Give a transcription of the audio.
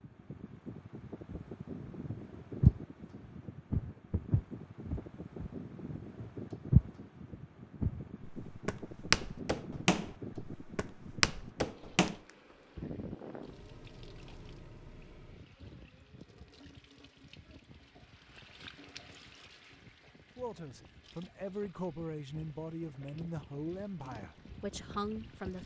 Waters from every corporation and body of men in the whole empire, which hung from the